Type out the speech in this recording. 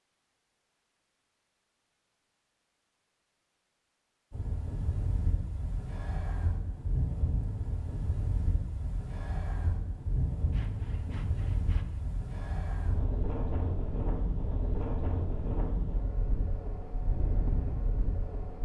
(no speech)